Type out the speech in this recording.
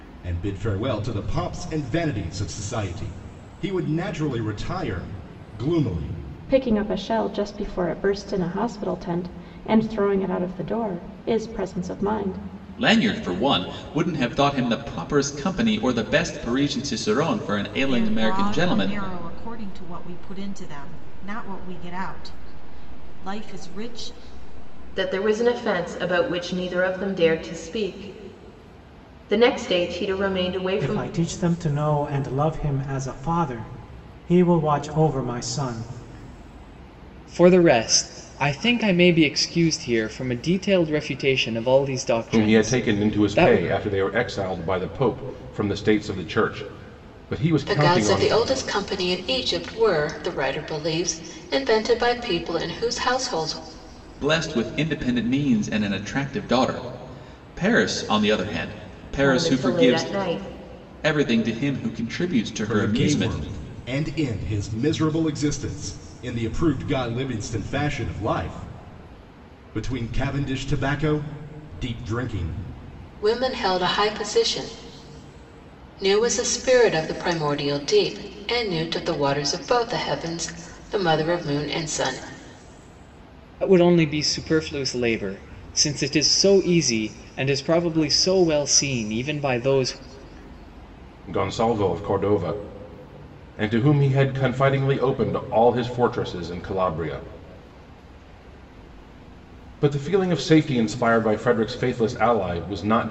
and bid farewell to the pomps and vanities of society. He would naturally retire gloomily, picking up a shell just before it bursts in a hospital tent and throwing it out of the door is presence of mind. Lanyard, for one, wouldn't have thought him the properest company or the best Parisian cicerone for an ailing American gentleman. Narrow according to what we put into them, not what we get out. Life is rich. That there was an offense about which neither of them dared to speak. The next day Tito remained away from... If I teach them to know and love him as a father, he will watch over my son. For the rest, I think I may be excused here from a detailed refutation of all these doctrines. Whom he had taken into his pay after they were exiled by the Pope from the states of the Church. But he was counting on... The gods of the oldest company in Egypt were, the writer believes, invented by people in whose households... Blessed with independent means and an attractive daughter. Paris, on the other hand, Paris who forgives everything to him who contributes to her amusement. And in his miserable existence, in the approved Guy Livingston fashion of life, between Cavendish tobacco, deep drinking. Women held a high position. Nu was the spirit of the primordial deep, and Nut of the waters of both the heavens, the mother of moon and sun. That would only be superfluous labor, since it is so easy, and is probably so well seen even by those... Gonsalvo of Cordova, and to whom he had confidingly opened all his fortresses in Calabria. But the feeling of safety inspired by Frederick's faithless ally was not